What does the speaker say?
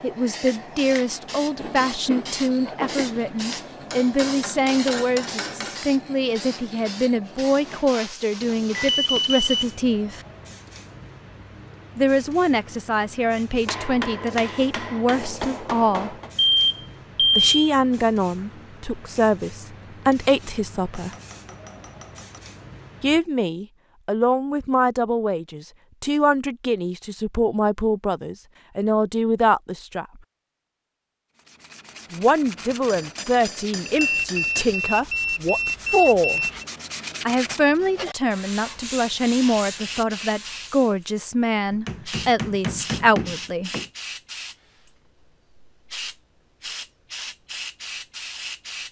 It was the dearest old-fashioned tune ever written, and Billy sang the words as distinctly as if he had been a boy chorister doing a difficult recitative. There is one exercise here on page 20 that I hate worst of all. The Shian Ganon took service and ate his supper. Give me, along with my double wages, 200 guineas to support my poor brothers, and I'll do without the strap. 1 divil and 13 imps, you tinker! What for? I have firmly determined not to blush any more at the thought of that gorgeous man, at least outwardly.